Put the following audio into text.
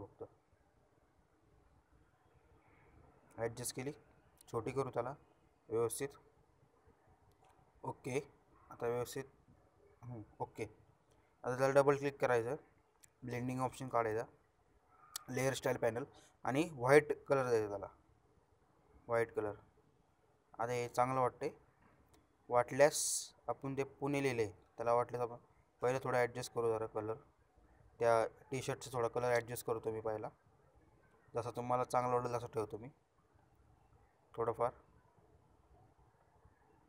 Adjust केली, छोटी करू त्याला व्यवस्थित. ओके, आता व्यवस्थित. ओके, आता त्याला डबल क्लिक करायचं, ब्लेंडिंग ऑप्शन काढायचा, लेअर स्टाईल पॅनल आणि व्हाईट कलर द्यायचा त्याला, व्हाईट कलर. आता हे चांगलं वाटते. वाटल्यास आपण ते पुणे लिहिले त्याला, वाटल्यास आपण पहिले थोडं ॲडजस्ट करू जरा कलर. त्या टी शर्टचा थोडा कलर ॲडजस्ट करतो मी पहिला, जसा तुम्हाला चांगलं वाटेल तसं ठेवतो मी थोडंफार.